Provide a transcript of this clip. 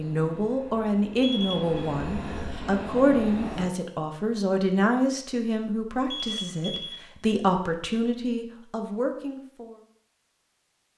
a noble or an ignoble one, according as it offers or denies to him who practices it the opportunity of working for